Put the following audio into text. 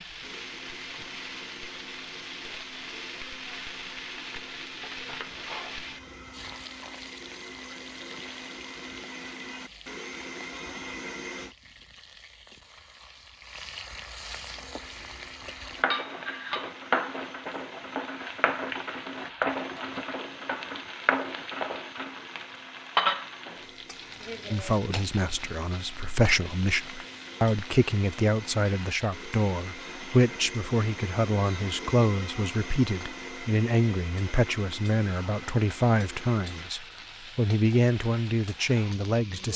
He followed his master on his professional mission, loud kicking at the outside of the shop door, which, before he could huddle on his clothes, was repeated in an angry, impetuous manner about 25 times. When he began to undo the chain, the legs